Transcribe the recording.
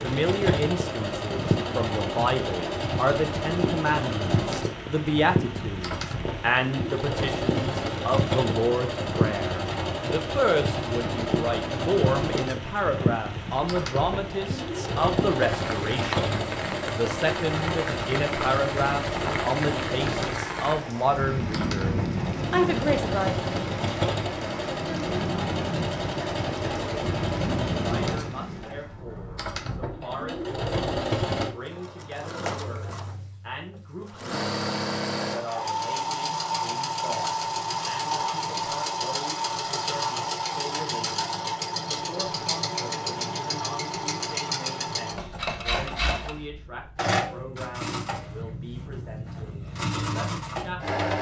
Familiar instances from the Bible are the Ten Commandments, the Beatitudes, and the petitions of the Lord's Prayer. The first would be to write form in a paragraph on the dramatists of the Restoration, the second in a paragraph on the tastes of modern readers. I have a great advice. The writer must therefore, so far as possible, bring together the words and groups of words that are related in thought, and keep apart those which are not so related. The fourth concert will be given on Tuesday, May 10th, when an equally attractive program will be presented. 11th chapter.